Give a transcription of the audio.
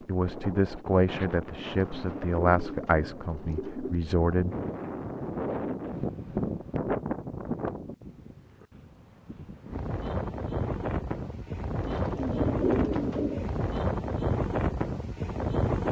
It was to this glacier that the ships of the Alaska Ice Company resorted.